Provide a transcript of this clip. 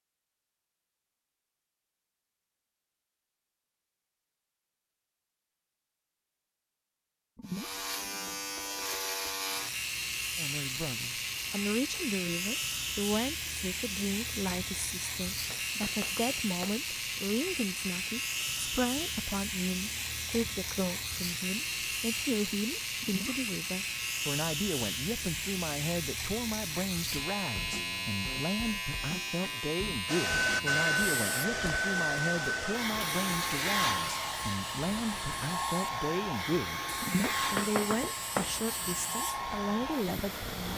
On reaching the river, we went to take a drink like a sister, but at that moment, Ring and Snuffy sprang upon him, took the cloak from him, and threw him into the river. For an idea went ripping through my head that tore my brains to rags, and land I felt gay and good. For an idea went ripping through my head that tore my brains to rags, and land I felt gay and good. And they went a short distance along the level.